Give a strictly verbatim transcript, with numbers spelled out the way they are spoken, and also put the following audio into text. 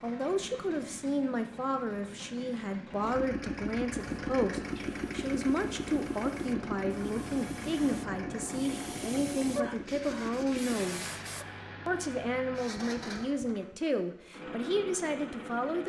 Although she could have seen my father if she had bothered to glance at the post, she was much too occupied looking dignified to see anything but the tip of her own nose. Parts of animals might be using it too, but he decided to follow the